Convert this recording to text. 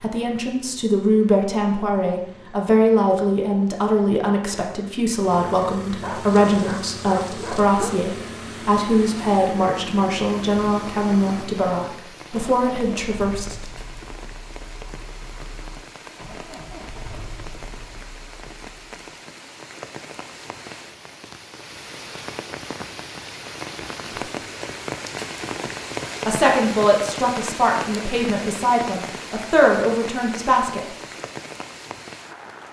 At the entrance to the Rue Bertin-Poiré, a very lively and utterly unexpected fusillade welcomed a regiment of cuirassiers, at whose head marched Marshal General Cavaignac de Baraque. Before it had traversed a second bullet struck a spark from the pavement beside him. A third overturned his basket.